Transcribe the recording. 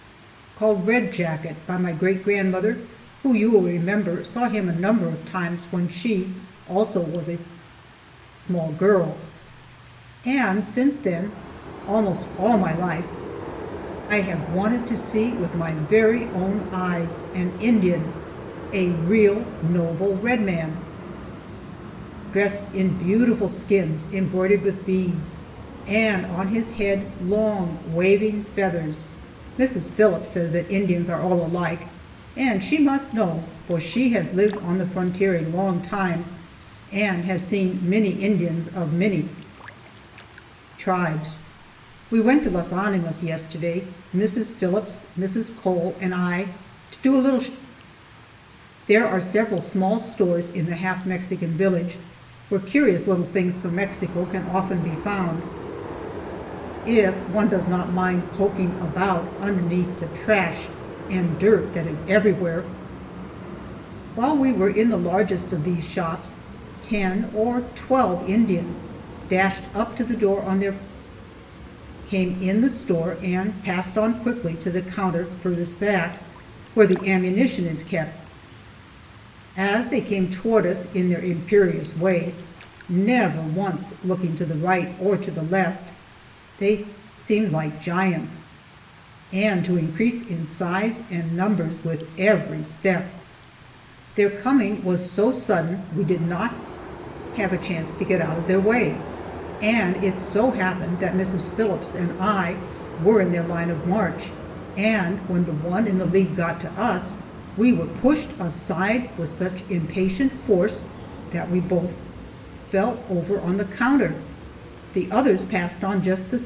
called Red Jacket by my great-grandmother, who, you will remember, saw him a number of times when she also was a small girl. And since then, almost all my life, I have wanted to see with my very own eyes an Indian, a real noble red man, dressed in beautiful skins embroidered with beads, and on his head long waving feathers. Mrs. Phillips says that Indians are all alike, and she must know, for she has lived on the frontier a long time and has seen many Indians of many tribes. We went to Las Animas yesterday, Mrs. Phillips, Mrs. Cole, and I, to do a little There are several small stores in the half-Mexican village where curious little things from Mexico can often be found, if one does not mind poking about underneath the trash and dirt that is everywhere. While we were in the largest of these shops, 10 or 12 Indians dashed up to the door came in the store and passed on quickly to the counter furthest back, where the ammunition is kept. As they came toward us in their imperious way, never once looking to the right or to the left, they seemed like giants, and to increase in size and numbers with every step. Their coming was so sudden we did not have a chance to get out of their way, and it so happened that Mrs. Phillips and I were in their line of march, and when the one in the lead got to us, we were pushed aside with such impatient force that we both fell over on the counter. The others passed on just the